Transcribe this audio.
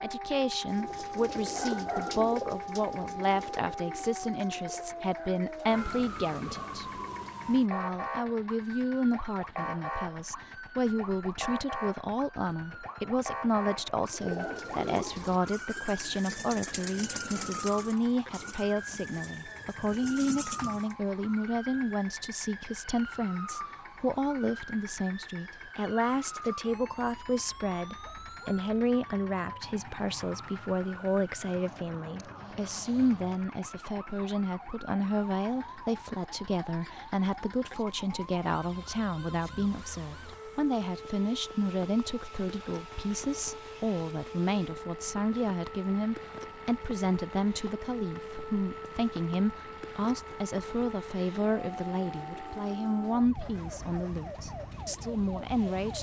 Education would receive the bulk of what was left after existing interests had been amply guaranteed. Meanwhile, I will give you an apartment in my palace, where you will be treated with all honor. It was acknowledged also that as regarded the question of oratory, Mr. Daubeny had failed signally. Accordingly, next morning early Noureddin went to seek his 10 friends, who all lived in the same street. At last the tablecloth was spread, and Henry unwrapped his parcels before the whole excited family. As soon then as the fair Persian had put on her veil, they fled together, and had the good fortune to get out of the town without being observed. When they had finished, Noureddin took 30 gold pieces, all that remained of what Sangiar had given him, and presented them to the Caliph, who, thanking him, asked as a further favour if the lady would play him 1 piece on the lute. Still more enraged,